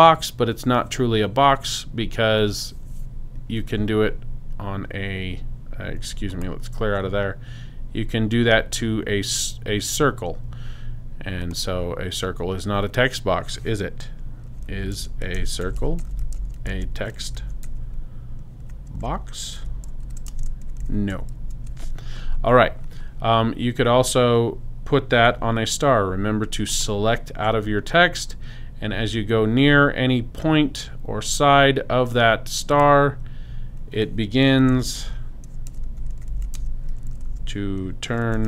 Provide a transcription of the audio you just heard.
box, but it's not truly a box because you can do it on a excuse me, let's clear out of there. You can do that to a circle, and so a circle is not a text box, is it? Is a circle a text box? No. Alright, you could also put that on a star. Remember to select out of your text, and as you go near any point or side of that star, it begins to turn